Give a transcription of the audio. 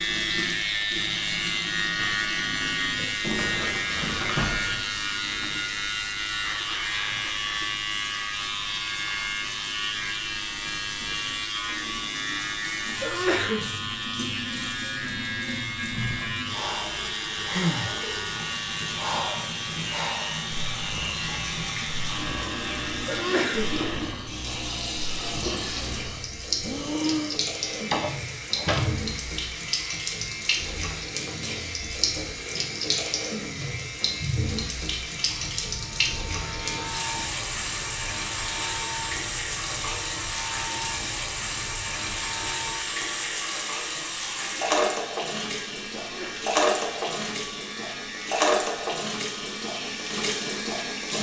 (no speech)